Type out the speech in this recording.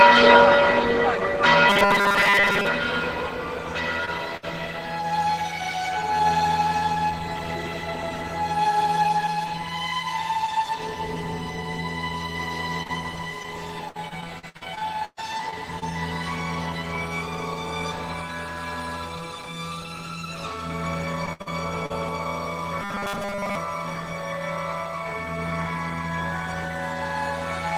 (no speech)